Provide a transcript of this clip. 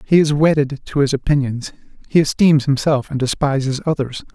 He is wedded to his opinions. He esteems himself and despises others.